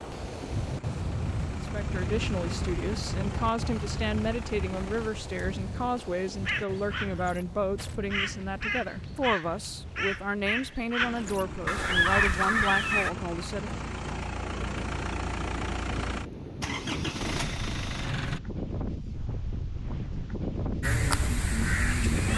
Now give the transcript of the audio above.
Inspector additionally studious, and caused him to stand meditating on river stairs and causeways and go lurking about in boats, putting this and that together. 4 of us, with our names painted on a doorpost and right of one black hole called a citadel.